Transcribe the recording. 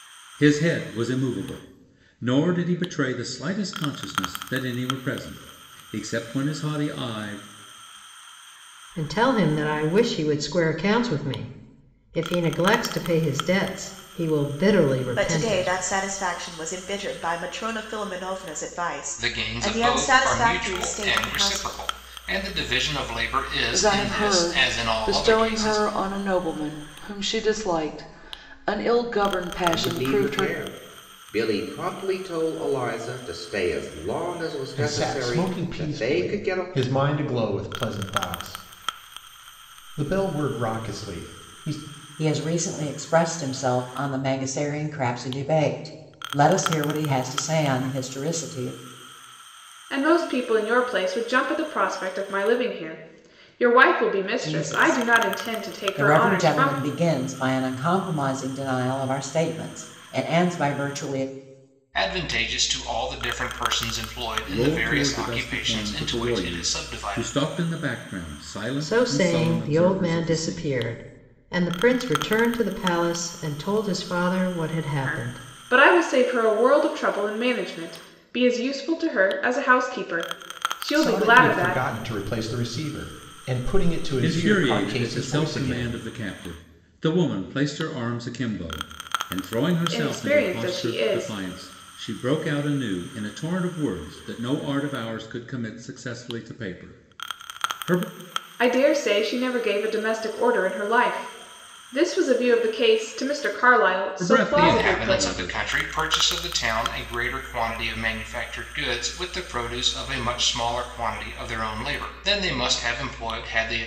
His head was immovable, nor did he betray the slightest consciousness that any were present, except when his haughty eye... And tell him that I wish he would square accounts with me. If he neglects to pay his debts, he will bitterly repent. But today that satisfaction was embittered by Matrona Filimonovna's advice. The gains of both are mutual and reciprocal, and the division of labor is, in this, as in all other cases, bestowing her on a nobleman whom she disliked. An ill-governed passion proved her... Billy promptly told Eliza to stay as long as was necessary that they could get his mind aglow with pleasant thoughts. The bell whirred raucously. He has recently expressed himself on the Mangasarian-Crapsey debate. Let us hear what he has to say on the historicity. And most people in your place would jump at the prospect of my living here. Your wife will be mistress. Jesus. I do not intend to take her honors from... The Reverend Gentleman begins by an uncompromising denial of our statements, and ends by virtually... advantageous to all the different persons employed in the various occupations into which it is subdivided. Who stalked in the background, silent. So saying, the old man disappeared, and the prince returned to the palace and told his father what had happened. But I will save her a world of trouble in management. Be as useful to her as a housekeeper. She'll be glad of that. He had forgotten to replace the receiver, and putting it to his ear caught Casey's self-command of the captive. The woman placed her arms akimbo, and throwing herself into a posture of defiance, she broke out anew in a torrent of words that no art of ours could commit successfully to paper. I dare say she never gave a domestic order in her life. This was a view of the case to Mr. Carlyle, so plausibly the inhabitants of the country purchased of the town a greater quantity of manufactured goods with the produce of a much smaller quantity of their own labor than they must have employed had they